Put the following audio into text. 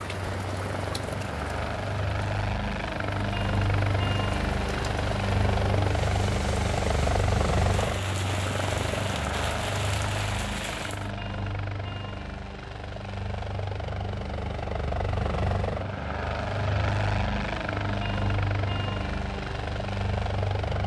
(no speech)